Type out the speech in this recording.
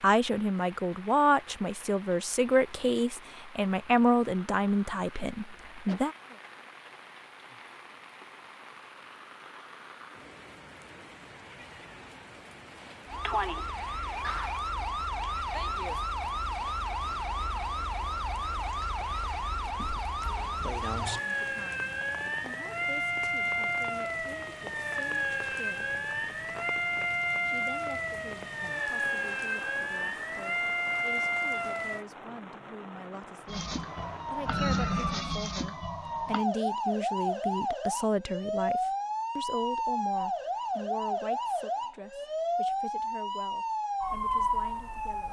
I showed him my gold watch, my silver cigarette case, and my emerald and diamond tie pin. And indeed usually lead a solitary life. 2 years old or more, and wore a white silk dress which fitted her well, and which was lined with yellow.